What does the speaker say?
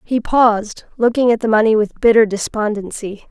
He paused, looking at the money with bitter despondency.